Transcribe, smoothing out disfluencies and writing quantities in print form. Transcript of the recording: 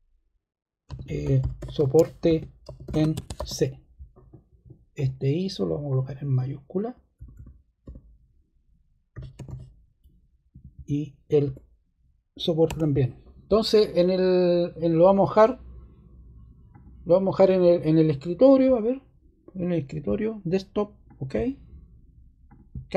soporte en C. Este ISO lo vamos a colocar en mayúscula y el soporte también. Entonces lo vamos a dejar en el escritorio, a ver, en el escritorio desktop, ok.